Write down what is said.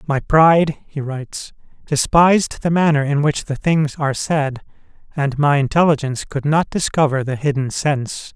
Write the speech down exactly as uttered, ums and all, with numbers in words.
My pride, he writes, despised the manner in which the things are said, and my intelligence could not discover the hidden sense.